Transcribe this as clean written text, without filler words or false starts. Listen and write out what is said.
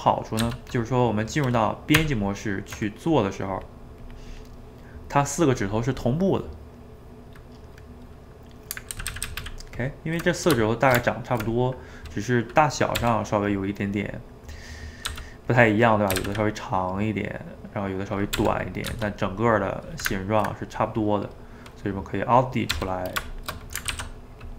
好处呢，就是说我们进入到编辑模式去做的时候，它4个指头是同步的。OK， 因为这4个指头大概长得差不多，只是大小上稍微有一点点不太一样，对吧？有的稍微长一点，然后有的稍微短一点，但整个的形状是差不多的，所以我们可以 Alt D 出来，